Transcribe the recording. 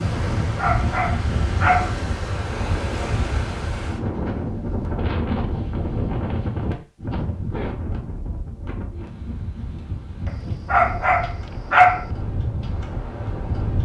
(no speech)